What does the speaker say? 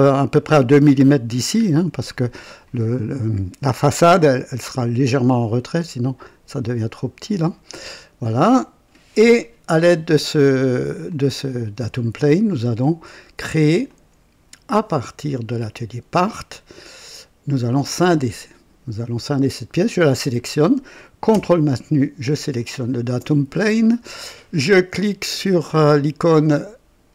à peu près à 2 mm d'ici, hein, parce que la façade, elle sera légèrement en retrait, sinon ça devient trop petit là. Voilà. Et à l'aide de ce datum plane, nous allons créer, à partir de l'atelier part, nous allons scinder cette pièce. Je la sélectionne, CTRL maintenu, je sélectionne le datum plane, je clique sur l'icône